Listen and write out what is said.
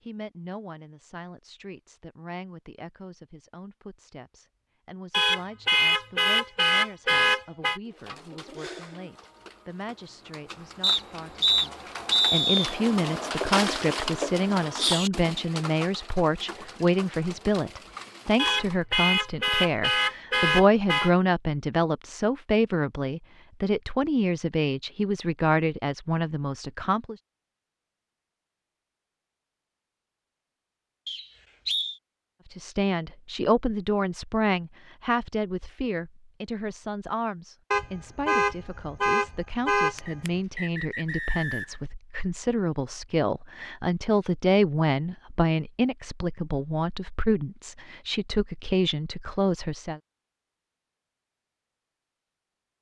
He met no one in the silent streets that rang with the echoes of his own footsteps, and was obliged to ask the way to the mayor's house of a weaver who was working late. The magistrate was not far to seek, and in a few minutes the conscript was sitting on a stone bench in the mayor's porch, waiting for his billet. Thanks to her constant care, the boy had grown up and developed so favorably that at 20 years of age he was regarded as one of the most accomplished to stand. She opened the door and sprang, half dead with fear, into her son's arms. In spite of difficulties, the Countess had maintained her independence with considerable skill until the day when, by an inexplicable want of prudence, she took occasion to close her